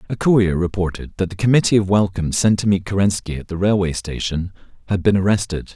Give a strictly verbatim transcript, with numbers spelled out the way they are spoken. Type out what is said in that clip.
A courier reported that the Committee of Welcome sent to meet Kerensky at the railway station had been arrested.